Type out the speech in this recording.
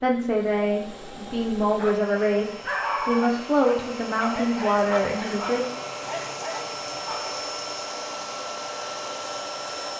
Then say they, being Mulgars of a race, we must float with the mountain's water into the great